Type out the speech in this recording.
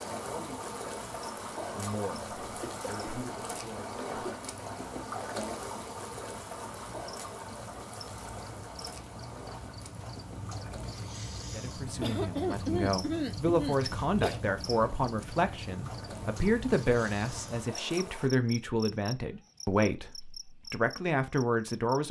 More. Let him go. Villefort's conduct, therefore, upon reflection, appeared to the Baroness as if shaped for their mutual advantage. Wait. Directly afterwards, the door was